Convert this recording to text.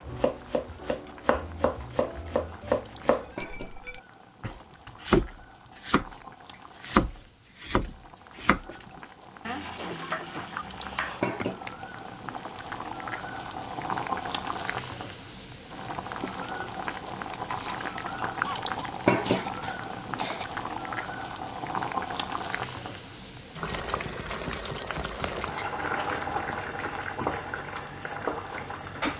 (no speech)